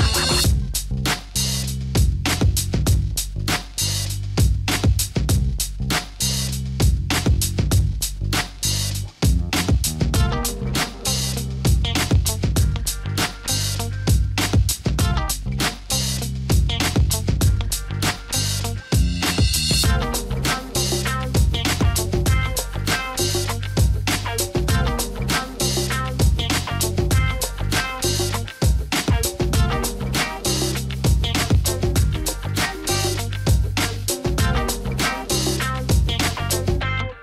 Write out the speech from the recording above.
(no speech)